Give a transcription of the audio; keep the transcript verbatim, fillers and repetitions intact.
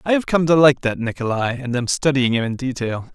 I have come to like that Nikolai and am studying him in detail.